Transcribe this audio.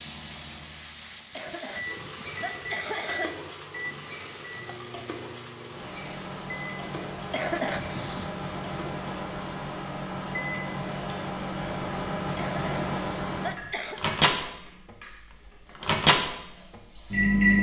(no speech)